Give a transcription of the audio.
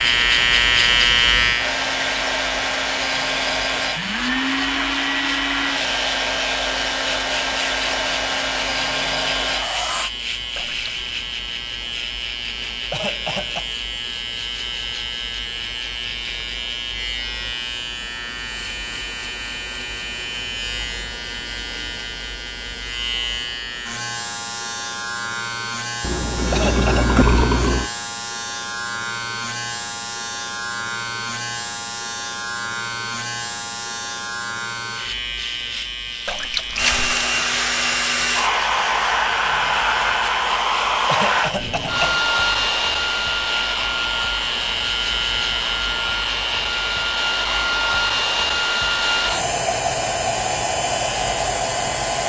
(no speech)